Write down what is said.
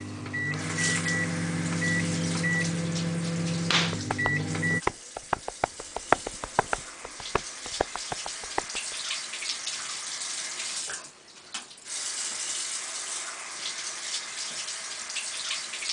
(no speech)